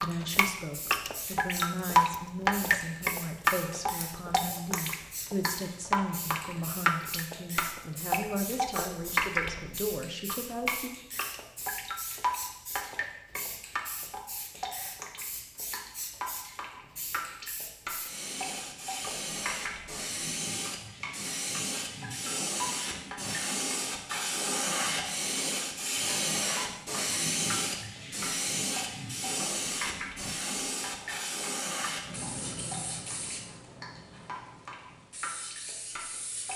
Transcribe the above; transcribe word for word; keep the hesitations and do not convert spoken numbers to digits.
And as she spoke, the brown eyes and noise in her white face were upon Undine, who had stepped silently from behind her chair. And having by this time reached the basement door, she took out a key.